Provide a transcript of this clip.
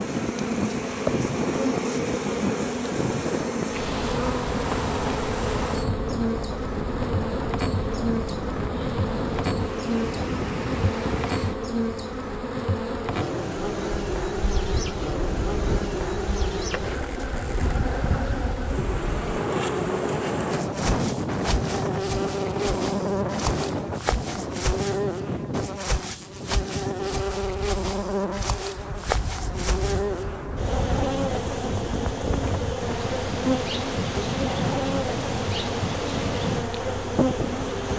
(no speech)